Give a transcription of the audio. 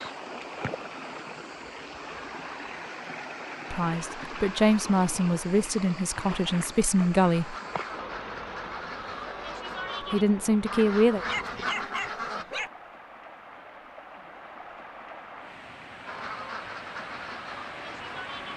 But James Marston was arrested in his cottage in Specimen Gully. He didn't seem to care whether.